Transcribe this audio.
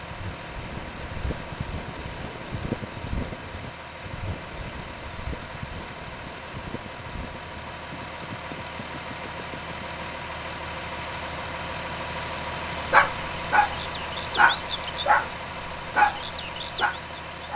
(no speech)